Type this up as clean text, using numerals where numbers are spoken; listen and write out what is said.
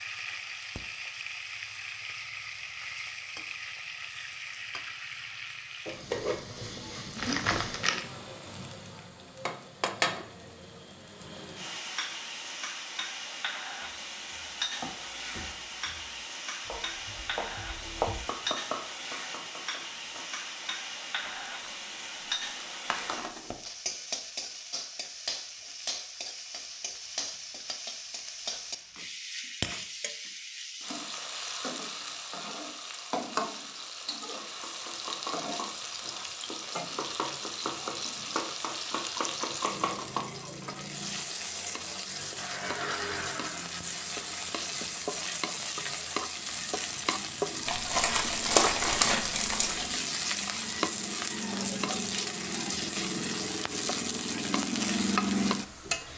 (no speech)